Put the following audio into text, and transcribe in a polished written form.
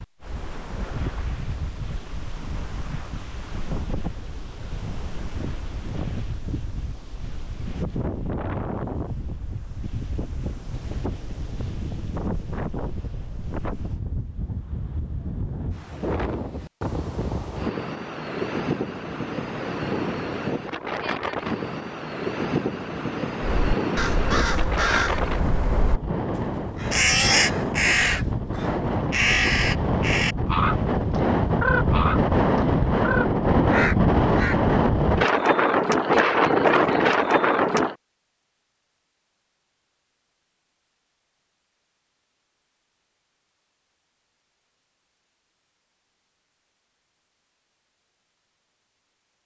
(no speech)